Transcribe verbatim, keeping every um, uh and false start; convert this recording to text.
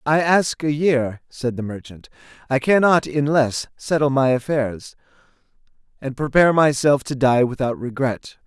I ask a year, said the merchant. I cannot, in less, settle my affairs, and prepare myself to die without regret.